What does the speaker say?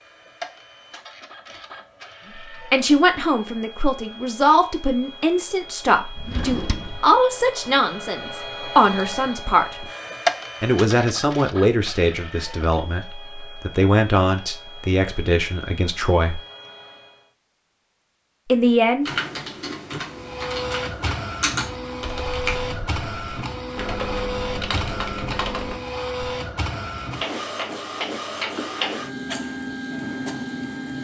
And she went home from the quilting resolved to put an instant stop to all such nonsense on her son's part. And it was at a somewhat later stage of this development that they went on the expedition against Troy. In the end,